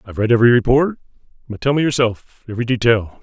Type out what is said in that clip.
I've read every report, but tell me yourself, every detail.